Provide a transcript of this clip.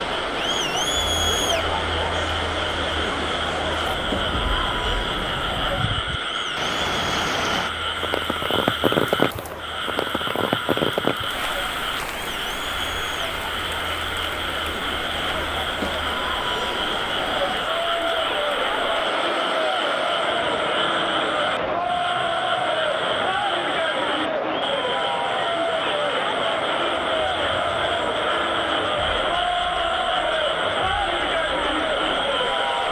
(no speech)